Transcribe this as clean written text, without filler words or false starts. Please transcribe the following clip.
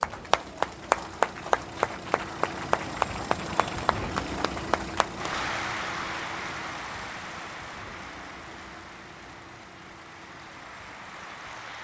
(no speech)